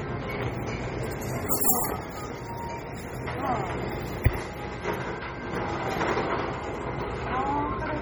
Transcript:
(no speech)